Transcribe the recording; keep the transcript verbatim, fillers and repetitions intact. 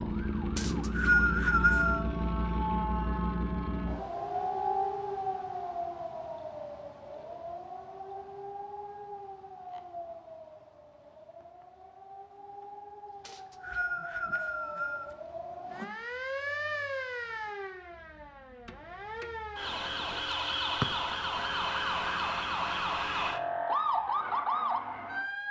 (no speech)